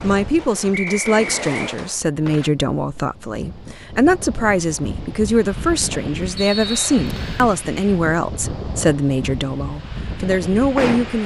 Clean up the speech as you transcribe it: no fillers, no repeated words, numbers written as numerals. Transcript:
My people seem to dislike strangers, said the Major Domo thoughtfully. And that surprises me, because you are the first strangers they have ever seen. Less than anywhere else, said the Major Domo. For there's no way you can